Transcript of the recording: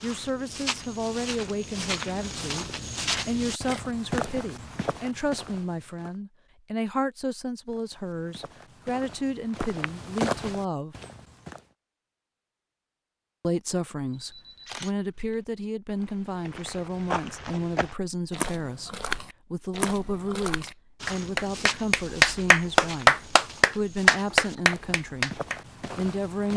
Your services have already awakened her gratitude, and your sufferings her pity. And trust me, my friend, in a heart so sensible as hers, gratitude and pity lead to love. Late sufferings. When it appeared that he had been confined for several months in one of the prisons of Paris, with little hope of release, and without the comfort of seeing his wife, who had been absent in the country, endeavoring